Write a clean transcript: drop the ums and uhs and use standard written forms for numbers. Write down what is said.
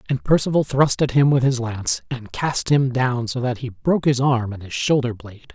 And Percival thrust at him with his lance, and cast him down so that he broke his arm and his shoulder blade.